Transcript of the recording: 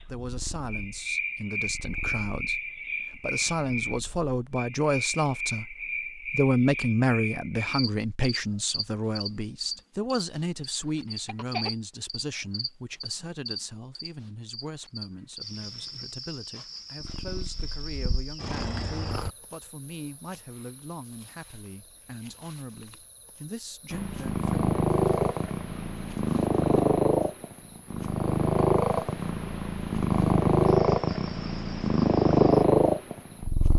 There was a silence in the distant crowd, but the silence was followed by joyous laughter. They were making merry at the hungry impatience of the royal beast. There was a native sweetness in Romaine's disposition, which asserted itself even in his worst moments of nervous irritability. I have closed the career of a young man who, but for me, might have lived long and happily and honourably. In this gentler